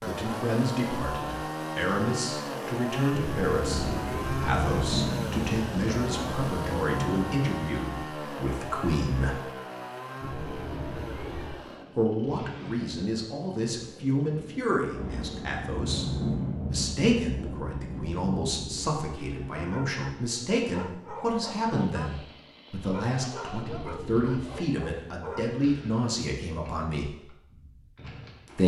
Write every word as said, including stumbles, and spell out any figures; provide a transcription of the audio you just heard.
The two friends departed, Aramis to return to Paris, Athos to take measures preparatory to an interview with the Queen. For what reason is all this fume and fury? Asked Athos. Mistaken, cried the Queen, almost suffocated by emotion. Mistaken? What has happened then? With the last twenty or thirty feet of it, a deadly nausea came upon me.